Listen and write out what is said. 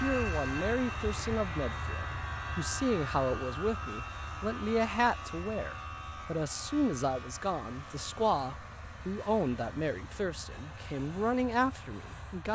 here one Mary Thurston of Medfield, who seeing how it was with me, lent me a hat to wear. But as soon as I was gone, the squaw who owned that Mary Thurston came running after me, and got